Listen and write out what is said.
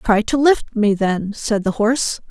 "Try to lift me then," said the horse.